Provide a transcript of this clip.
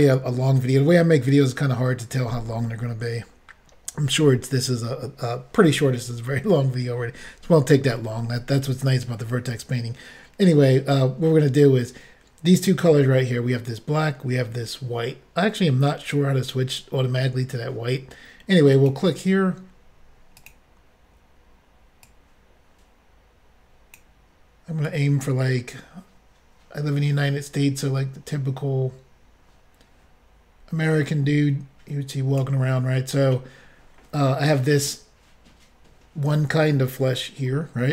a long video. The way I make videos is kind of hard to tell how long they're going to be. I'm sure this is pretty sure this is a very long video already. It won't take that long. That's what's nice about the Vertex painting. Anyway, what we're going to do is these two colors right here. We have this black, we have this white. I actually am not sure how to switch automatically to that white. Anyway, we'll click here. I'm going to aim for, like, I live in the United States, so like the typical American dude you would see walking around, right? So I have this one kind of flesh here, right?